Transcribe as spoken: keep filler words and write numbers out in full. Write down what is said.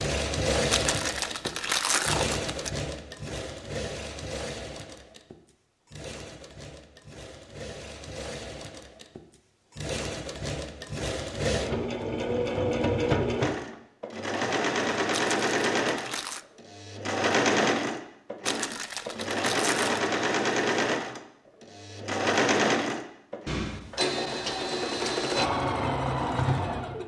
(no speech)